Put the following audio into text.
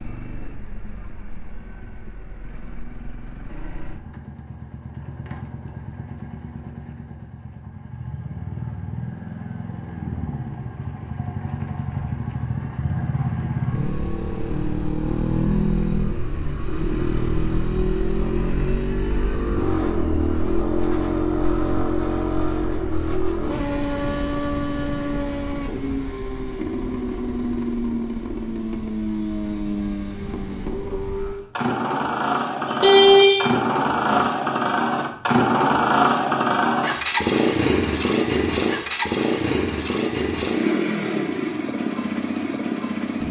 (no speech)